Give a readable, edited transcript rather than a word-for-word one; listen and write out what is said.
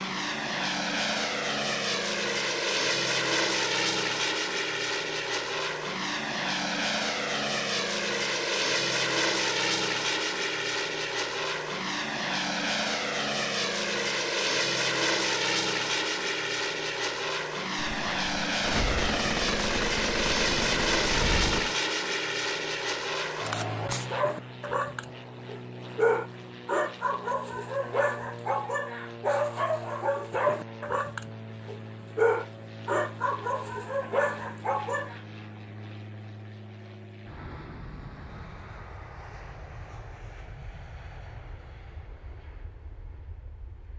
(no speech)